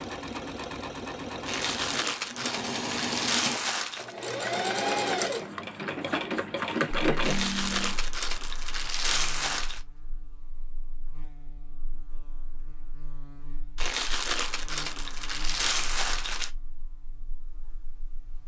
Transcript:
(no speech)